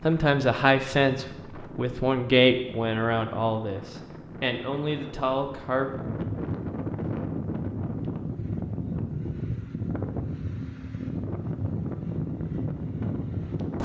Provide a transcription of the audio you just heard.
Sometimes a high fence with one gate went around all this, and only the tall carp.